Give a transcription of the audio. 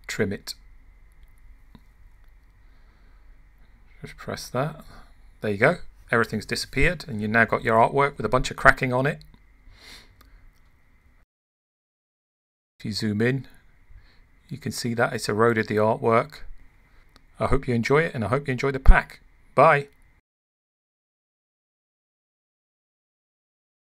trim it. Just press that. There you go. Everything's disappeared and you've now got your artwork with a bunch of cracking on it. If you zoom in, you can see that it's eroded the artwork. I hope you enjoy it and I hope you enjoy the pack. Bye.